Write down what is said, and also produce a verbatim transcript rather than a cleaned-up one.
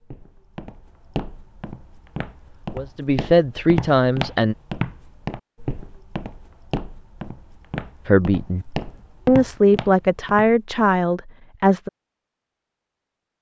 was to be fed three times and her beaten asleep like a tired child as the